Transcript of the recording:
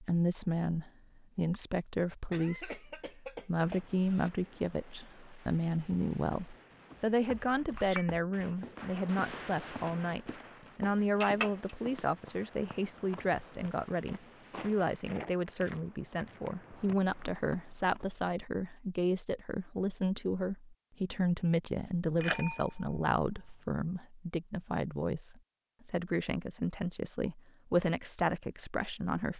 And this man, the inspector of police, Mavriky Mavrikyevich, a man he knew well. Though they had gone to bed in their room, they had not slept all night, and on the arrival of the police officers they hastily dressed and got ready, realizing that they would certainly be sent for. He went up to her, sat beside her, gazed at her, listened to her. He turned to Mitya and delivered himself in a loud, firm, dignified voice. Said Grushenka sententiously, with an ecstatic expression on her